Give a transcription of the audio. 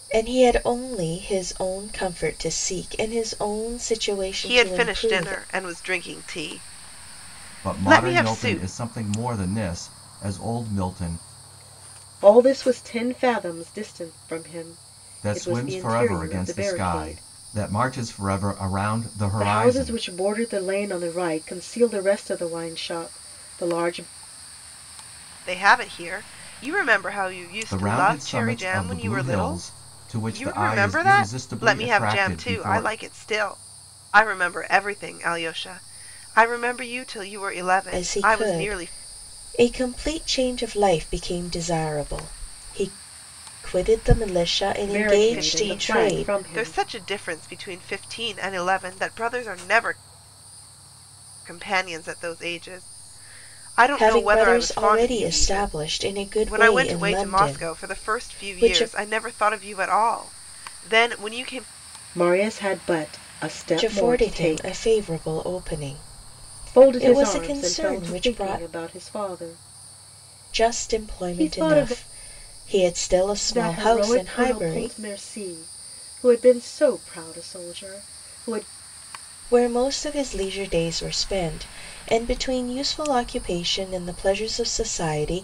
And he had only his own comfort to seek, and his own situation to improve. He had finished dinner and was drinking tea. But modern Milton is something more than this, as old Milton. All this was 10 fathoms distant from him. That swims forever against the sky, that marches forever around the horizon. The houses which bordered the lane on the right concealed the rest of the wine shop. The large... They have it here. You remember how you used to love cherry jam when you were little? To which you remember that? Let me have jam too. I like it still. I remember everything, Alyosha. I remember you till you were 11. As he was nearly... A complete change of life became desirable. He quitted the militia and engaged in trade. There's such a difference between 15 and 11 that brothers are never companions at those ages. I don't know whether I was already established in a good way in London. When I went away to Moscow for the first few years, I never thought of you at all. Then, when you came... Marius had but a step more to take. Him a favorable opening. It was a concern which brought about his father. Just employment enough. He had still a small house in Highbury, who had been so proud a soldier, where most of his leisure days were spent, and between useful occupation and the pleasures of society,